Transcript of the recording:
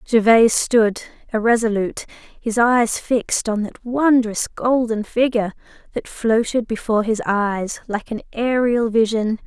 Gervase stood, irresolute, his eyes fixed on that wondrous golden figure that floated before his eyes like an aerial vision